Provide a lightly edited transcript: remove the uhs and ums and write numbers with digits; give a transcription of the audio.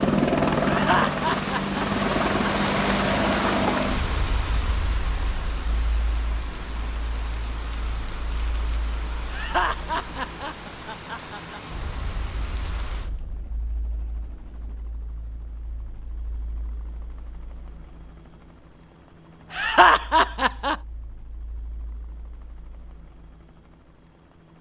(no speech)